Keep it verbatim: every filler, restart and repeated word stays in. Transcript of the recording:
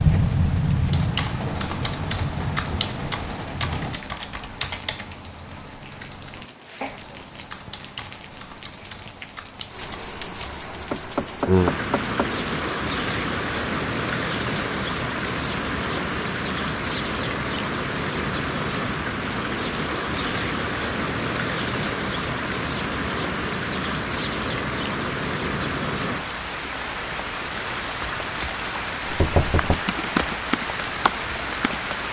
Mm.